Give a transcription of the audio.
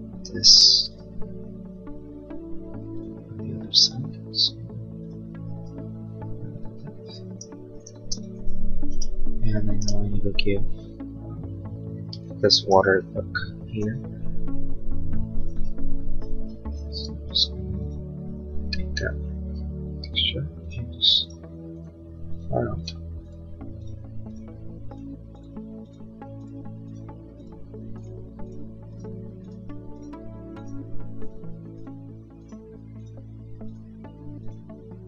this on the other side. So, and I know I need to give this water look here. So I'm just going to take that texture and just far out.